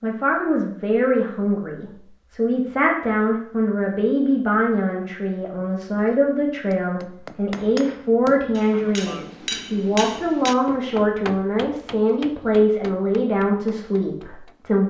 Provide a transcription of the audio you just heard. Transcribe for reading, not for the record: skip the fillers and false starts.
My father was very hungry, so he sat down under a baby banyan tree on the side of the trail and ate 4 tangerines. He walked along the shore to a nice sandy place and lay down to sleep. Till